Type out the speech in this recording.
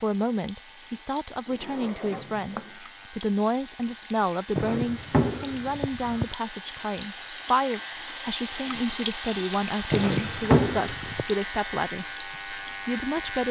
For a moment, he thought of returning to his friend, but the noise and the smell of the burning sent him running down the passage crying, "Fire!" as she came into the study one afternoon towards dusk with a step-ladder. "You'd much better